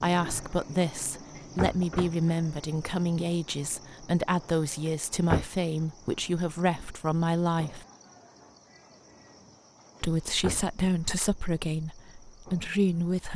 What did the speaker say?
I ask but this, let me be remembered in coming ages, and add those years to my fame which you have reft from my life. Afterwards she sat down to supper again, and Rhun with her.